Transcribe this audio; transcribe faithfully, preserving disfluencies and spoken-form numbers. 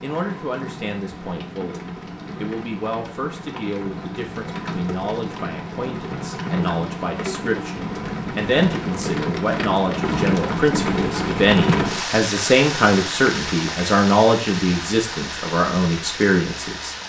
In order to understand this point fully, it will be well first to deal with the difference between knowledge by acquaintance and knowledge by description, and then to consider what knowledge of general principles, if any, has the same kind of certainty as our knowledge of the existence of our own experiences.